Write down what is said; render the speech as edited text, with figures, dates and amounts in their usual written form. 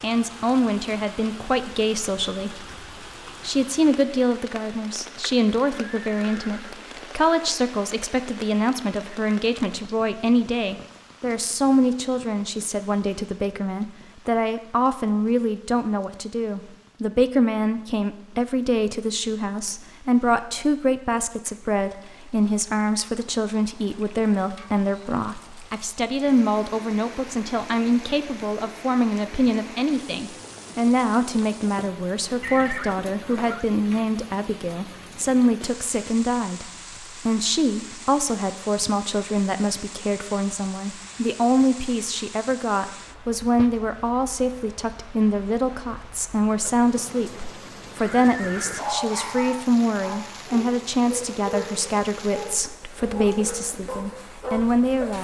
Anne's own winter had been quite gay socially. She had seen a good deal of the Gardners. She and Dorothy were very intimate. College circles expected the announcement of her engagement to Roy any day. "There are so many children," she said one day to the baker man, "that I often really don't know what to do." The baker man came every day to the shoe house and brought 2 great baskets of bread in his arms for the children to eat with their milk and their broth. "I've studied and mulled over notebooks until I'm incapable of forming an opinion of anything." And now, to make the matter worse, her 4th daughter, who had been named Abigail, suddenly took sick and died. And she also had 4 small children that must be cared for in some way. The only peace she ever got was when they were all safely tucked in their little cots and were sound asleep, for then at least she was free from worry and had a chance to gather her scattered wits for the babies to sleep in. And when they arrived,